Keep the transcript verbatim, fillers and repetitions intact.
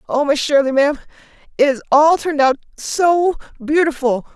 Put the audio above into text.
Oh, Miss Shirley, ma'am, it has all turned out so beautiful.